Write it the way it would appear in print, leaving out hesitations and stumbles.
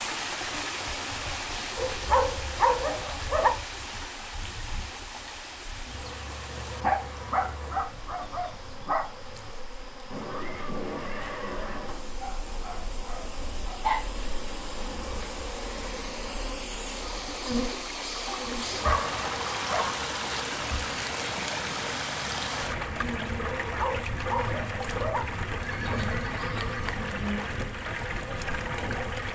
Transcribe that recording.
(no speech)